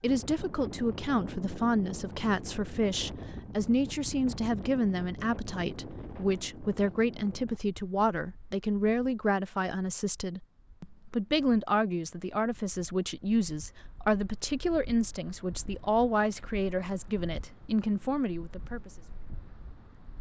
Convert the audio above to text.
It is difficult to account for the fondness of cats for fish, as nature seems to have given them an appetite, which, with their great antipathy to water, they can rarely gratify unassisted. But Bigland argues that the artifices which it uses are the particular instincts which the all-wise Creator has given it, in conformity with the purposes